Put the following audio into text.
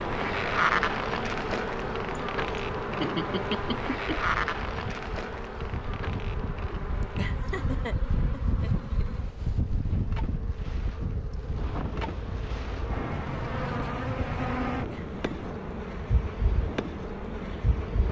(no speech)